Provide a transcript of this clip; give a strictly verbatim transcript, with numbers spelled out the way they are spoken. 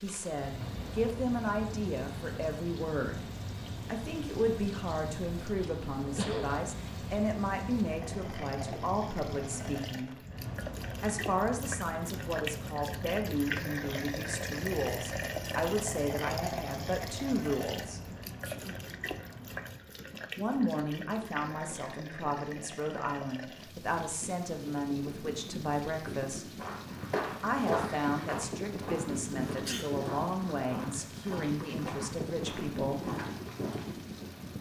He said, "Give them an idea for every word." I think it would be hard to improve upon this advice, and it might be made to apply to all public speaking. As far as the signs of what is called begging can be reduced to rules, I would say that I have had but two rules. One morning I found myself in Providence, Rhode Island, without a cent of money with which to buy breakfast. I have found that strict business methods go a long way in securing the interest of rich people.